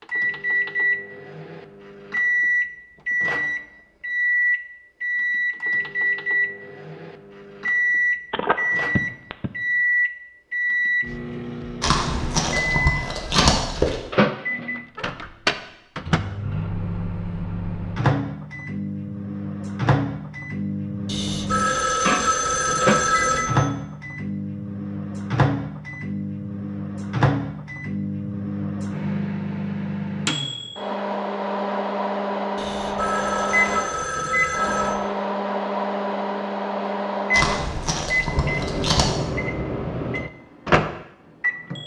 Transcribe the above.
(no speech)